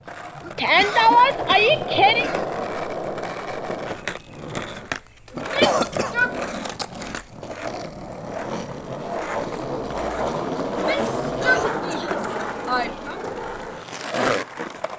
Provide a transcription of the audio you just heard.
$10? Are you kidding? Mr.